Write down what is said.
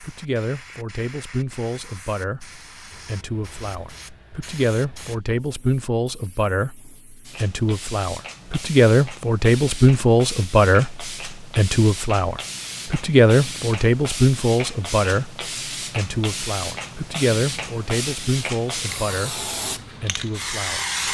Put together 4 tablespoonfuls of butter and 2 of flour. Put together 4 tablespoonfuls of butter and 2 of flour. Put together 4 tablespoonfuls of butter and 2 of flour. Put together 4 tablespoonfuls of butter and 2 of flour. Put together 4 tablespoonfuls of butter and 2 of flour.